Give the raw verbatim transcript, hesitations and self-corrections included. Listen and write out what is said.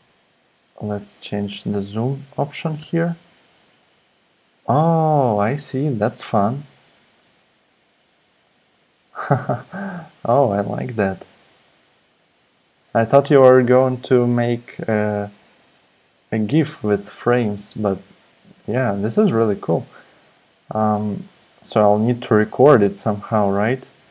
Let's change the zoom option here. Oh, I see, that's fun. Oh, I like that. I thought you were going to make uh, a GIF with frames, but yeah, this is really cool. Um, so I'll need to record it somehow, right?